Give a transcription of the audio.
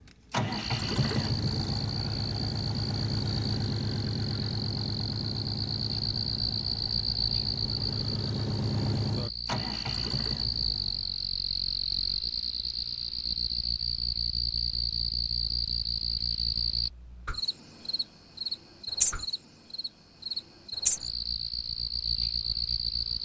(no speech)